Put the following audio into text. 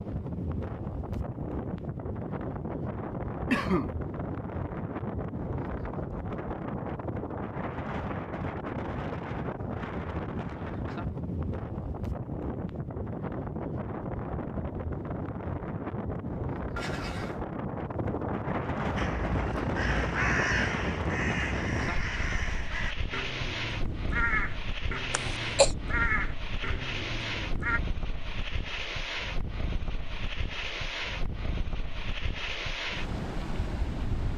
(no speech)